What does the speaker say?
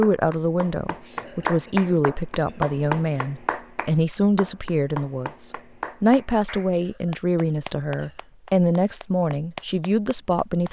threw it out of the window, which was eagerly picked up by the young man, and he soon disappeared in the woods. Night passed away in dreariness to her, and the next morning she viewed the spot beneath